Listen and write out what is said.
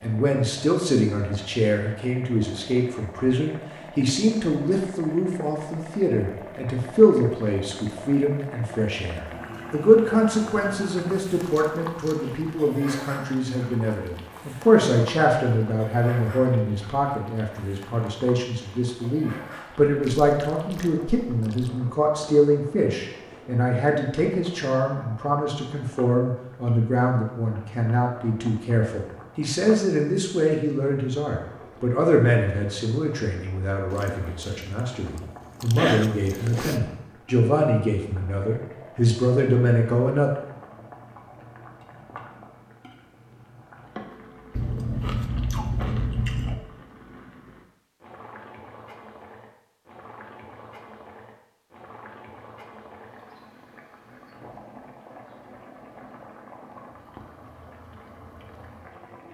And when, still sitting on his chair, he came to his escape from prison, he seemed to lift the roof off the theater and to fill the place with freedom and fresh air. The good consequences of this deportment toward the people of these countries have been evident. Of course, I chaffed him about having a horn in his pocket after his protestations of disbelief, but it was like talking to a kitten that has been caught stealing fish, and I had to take his charm and promise to conform on the ground that one cannot be too careful. He says that in this way he learned his art, but other men have had similar training without arriving at such mastery. The mother gave him a penny. Giovanni gave him another, his brother Domenico another.